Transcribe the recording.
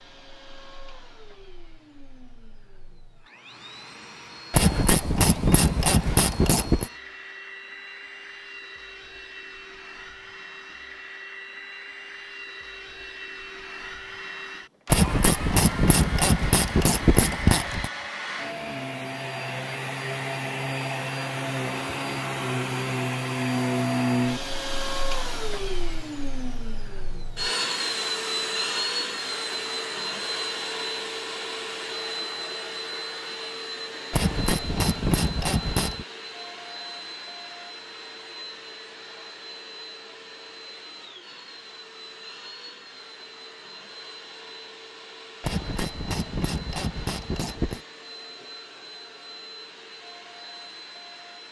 (no speech)